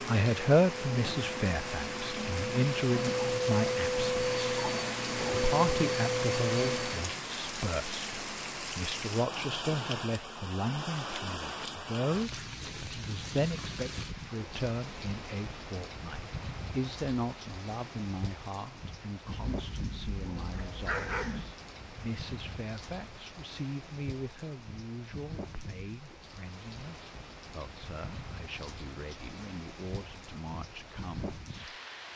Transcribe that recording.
I had heard from Mrs. Fairfax in the interim of my absence. The party at the Hall was dispersed. Mr. Rochester had left for London 3 weeks ago, and was then expected to return in a fortnight. Is there not love in my heart and constancy in my resolves? Mrs. Fairfax received me with her usual plain friendliness. "Well, sir, I shall be ready when the order to march comes."